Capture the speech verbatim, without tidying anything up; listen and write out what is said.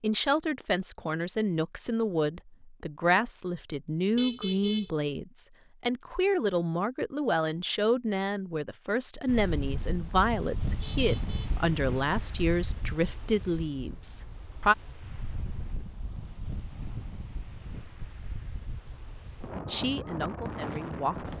In sheltered fence corners and nooks in the wood, the grass lifted new green blades, and queer little Margaret Llewellen showed Nan where the first anemones and violets hid under last year's drifted leaves. She and Uncle Henry walked